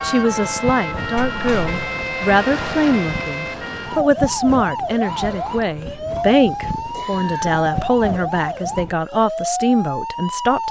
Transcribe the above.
She was a slight, dark girl, rather plain-looking, but with a smart, energetic way. "Bank!" warned Adela, pulling her back as they got off the steamboat and stopped